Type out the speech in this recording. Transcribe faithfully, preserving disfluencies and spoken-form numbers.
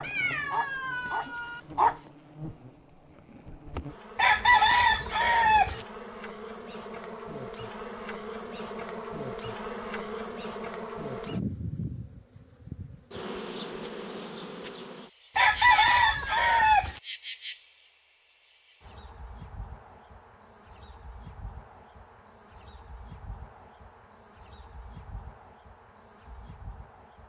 (no speech)